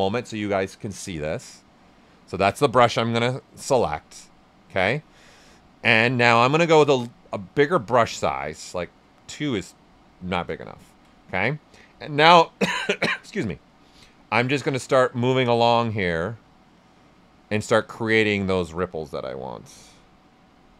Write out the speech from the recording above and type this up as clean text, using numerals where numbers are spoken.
moment so you guys can see this. So that's the brush I'm going to select. Okay. And now I'm going to go with a bigger brush size. Like 2 is not big enough. Okay. And now, excuse me, I'm just going to start moving along here and start creating those ripples that I want.